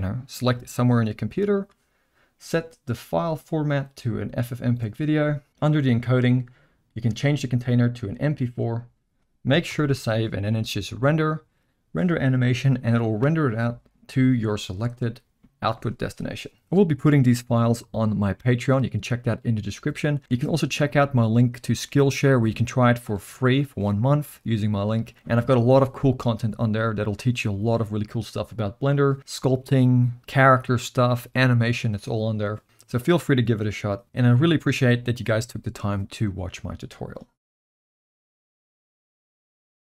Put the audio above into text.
select it somewhere on your computer, set the file format to an FFmpeg video. Under the encoding, you can change the container to an MP4. Make sure to save, and then it's just render animation, and it'll render it out to your selected output destination. I will be putting these files on my Patreon. You can check that in the description. You can also check out my link to Skillshare, where you can try it for free for 1 month using my link. And I've got a lot of cool content on there that'll teach you a lot of really cool stuff about Blender, sculpting, character stuff, animation. It's all on there. So feel free to give it a shot. And I really appreciate that you guys took the time to watch my tutorial.